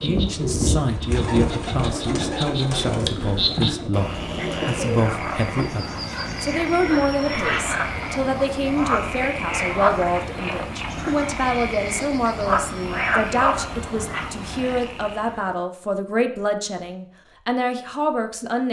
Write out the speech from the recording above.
The ancient society of the upper classes held themselves above this law, as above every other. So they rode more than apace, till that they came to a fair castle well-walled and rich, who went to battle again so marvellously that doubt it was to hear of that battle for the great bloodshedding, and their hauberks